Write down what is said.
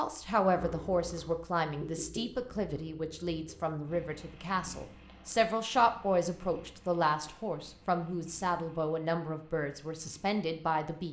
Whilst, however, the horses were climbing the steep acclivity which leads from the river to the castle, several shop boys approached the last horse, from whose saddle bow a number of birds were suspended by the beak.